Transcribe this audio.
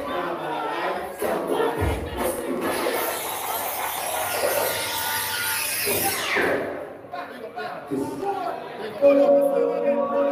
(no speech)